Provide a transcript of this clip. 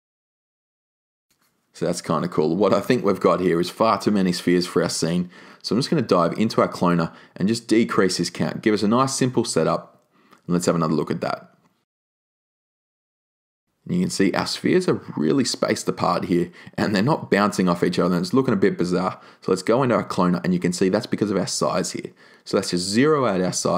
So that's kind of cool. What I think we've got here is far too many spheres for our scene. So I'm just going to dive into our cloner and just decrease this count. Give us a nice simple setup. And let's have another look at that. And you can see our spheres are really spaced apart here and they're not bouncing off each other. And it's looking a bit bizarre. So let's go into our cloner and you can see that's because of our size here. So let's just zero out our size.